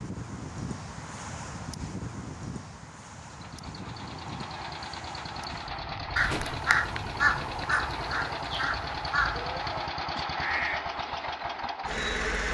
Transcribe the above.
(no speech)